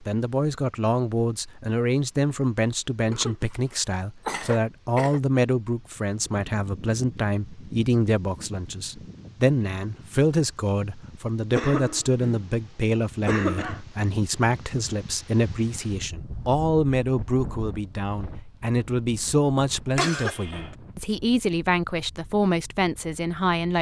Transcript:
Then the boys got longboards and arranged them from bench to bench in picnic style so that all the Meadowbrook friends might have a pleasant time eating their box lunches. Then Nan filled his gourd from the dipper that stood in the big pail of lemonade, and he smacked his lips in appreciation. All Meadowbrook will be down, and it will be so much pleasanter for you. He easily vanquished the foremost fencers in high and low